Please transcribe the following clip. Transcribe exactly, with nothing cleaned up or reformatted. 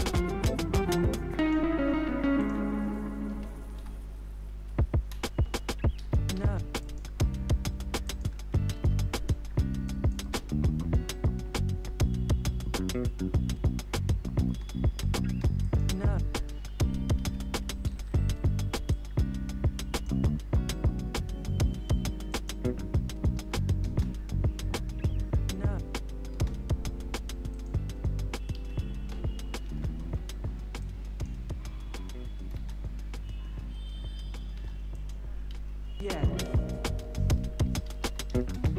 Yeah.